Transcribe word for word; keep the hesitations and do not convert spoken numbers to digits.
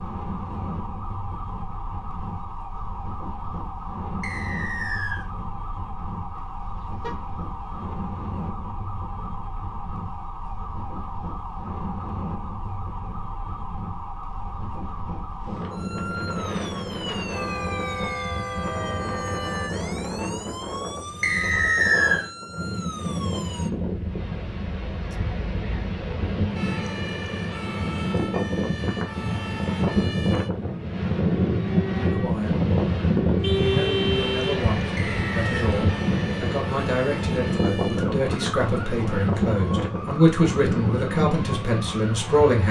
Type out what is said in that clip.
Scrap of paper enclosed, on which was written with a carpenter's pencil in a sprawling